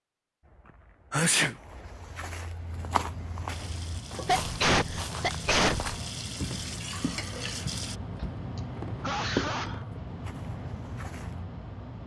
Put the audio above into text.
(no speech)